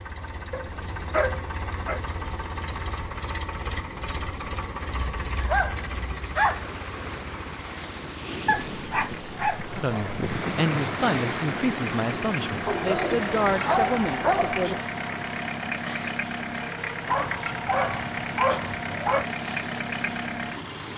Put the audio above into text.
And your silence increases my astonishment. They stood guard several minutes before the...